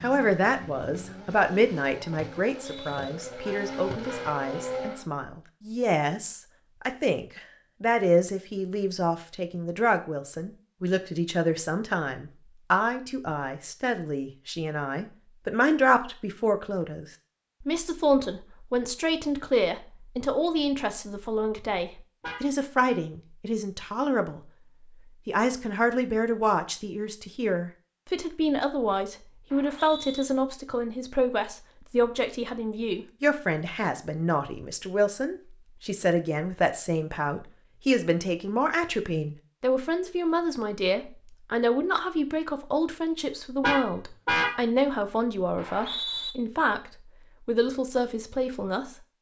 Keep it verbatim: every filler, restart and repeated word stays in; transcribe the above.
However that was, about midnight, to my great surprise, Peters opened his eyes and smiled. "Yes, I think. That is, if he leaves off taking the drug, Wilson." We looked at each other some time, eye to eye, steadily, she and I, but mine dropped before Clodagh's. Mister Thornton went straight and clear into all the interests of the following day. "It is affrighting. It is intolerable. The eyes can hardly bear to watch, the ears to hear." If it had been otherwise, he would have felt it as an obstacle in his progress to the object he had in view. "Your friend has been naughty, Mister Wilson," she said again with that same pout. "He has been taking more atropine." "They were friends of your mother's, my dear, and I would not have you break off old friendships for the world. I know how fond you are of her. In fact," with a little surface playfulness,